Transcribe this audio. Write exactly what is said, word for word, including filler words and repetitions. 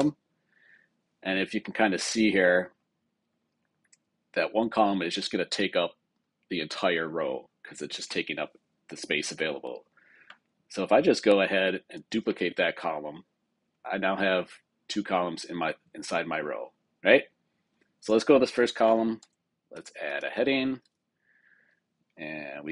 And if you can kind of see here, that one column is just going to take up the entire row because it's just taking up the space available. So if I just go ahead and duplicate that column, I now have two columns in my inside my row, right? So let's go to this first column. Let's add a heading, and we